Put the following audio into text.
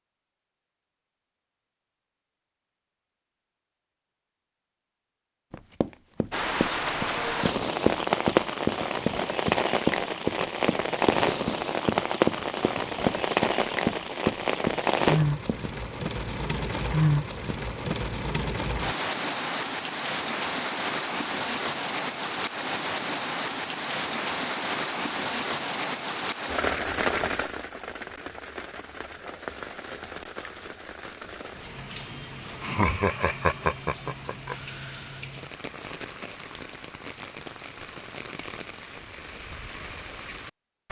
(no speech)